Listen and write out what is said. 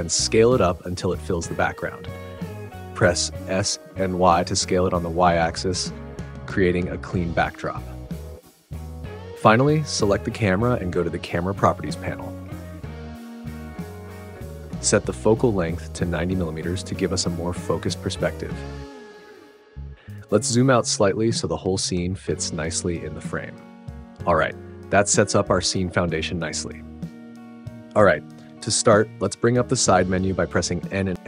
and scale it up until it fills the background. Press S and Y to scale it on the Y-axis, creating a clean backdrop. Finally, select the camera and go to the Camera Properties panel. Set the focal length to 90 mm to give us a more focused perspective. Let's zoom out slightly so the whole scene fits nicely in the frame. Alright, that sets up our scene foundation nicely. Alright, to start, let's bring up the side menu by pressing N and